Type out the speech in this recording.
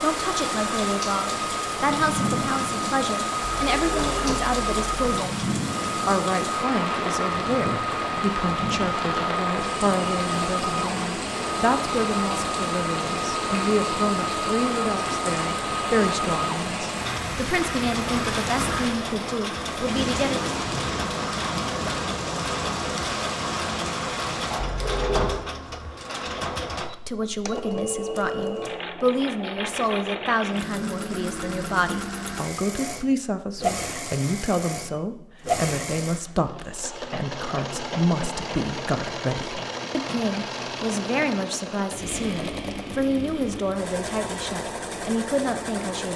Don't touch it, my little dog. That house is the palace of pleasure, and everything that comes out of it is poison. Our right flank is over there. He pointed sharply to the right, far away in the broken ground. That's where the Musketeer River is, and we have grown up 3 redoubts there, very strong ones. The prince began to think that the best thing he could do would be to get it. To which your wickedness has brought you. Believe me, your soul is 1,000 times more hideous than your body. I'll go to the police officer, and you tell them so, and that they must stop this, and carts must be got ready. The king was very much surprised to see him, for he knew his door had been tightly shut, and he could not think how she had